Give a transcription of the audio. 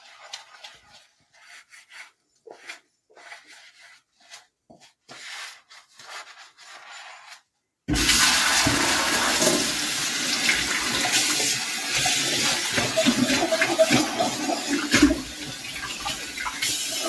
(no speech)